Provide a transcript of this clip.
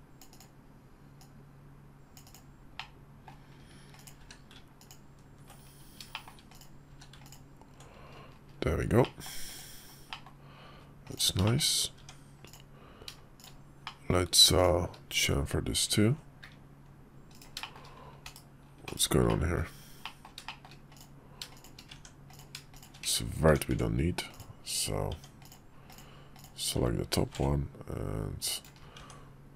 There we go. That's nice. Let's chamfer this too. What's going on here? Vert we don't need, so select the top one and